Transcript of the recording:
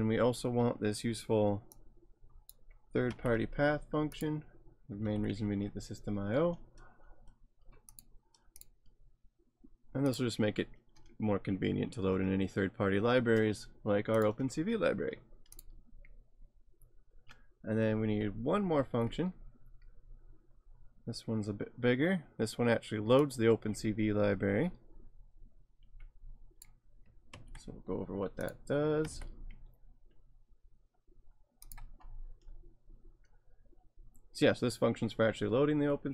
And we also want this useful third-party path function, the main reason we need the system IO. And this will just make it more convenient to load in any third-party libraries like our OpenCV library. And then we need one more function. This one's a bit bigger. This one actually loads the OpenCV library. So we'll go over what that does. So yeah, so this function's for actually loading the